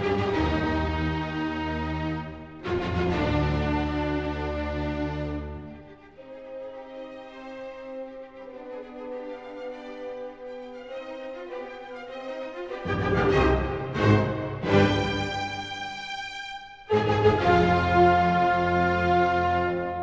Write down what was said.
(no speech)